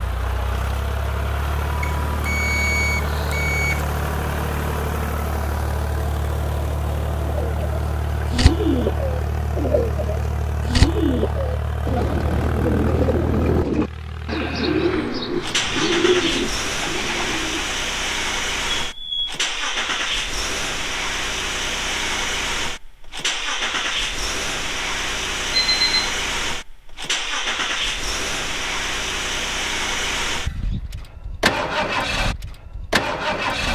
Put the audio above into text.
(no speech)